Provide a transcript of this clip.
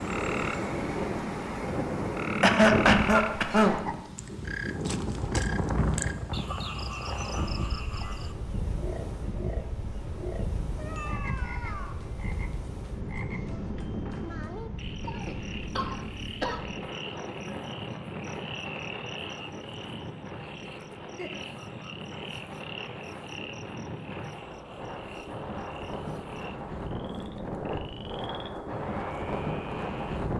(no speech)